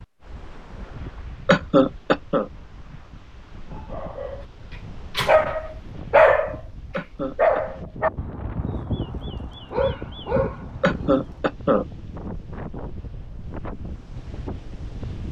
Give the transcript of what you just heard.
(no speech)